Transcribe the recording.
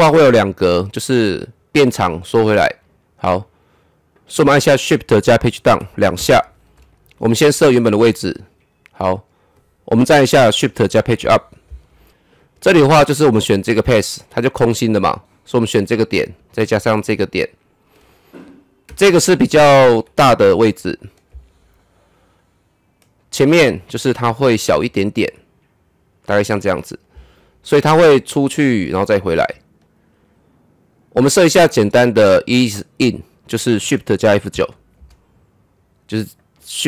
话会有2格，就是变长缩回来。好，所以我们按下 Shift 加 Page Down 2下，我们先设原本的位置。好，我们再按一下 Shift 加 Page Up。这里的话就是我们选这个 Path， 它就空心的嘛，所以我们选这个点，再加上这个点，这个是比较大的位置。前面就是它会小一点点，大概像这样子，所以它会出去，然后再回来。我们设一下简单的 Ease In， 就是 Shift 加 F9， 就是